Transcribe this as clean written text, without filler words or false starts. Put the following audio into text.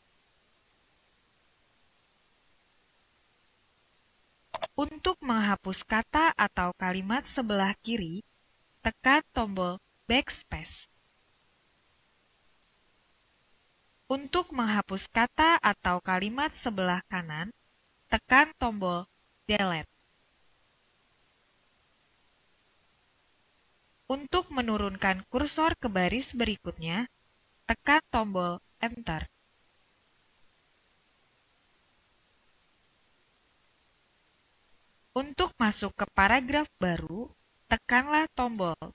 Untuk menghapus kata atau kalimat sebelah kiri, tekan tombol backspace. Untuk menghapus kata atau kalimat sebelah kanan, tekan tombol delete. Untuk menurunkan kursor ke baris berikutnya, tekan tombol enter. Untuk masuk ke paragraf baru, tekanlah tombol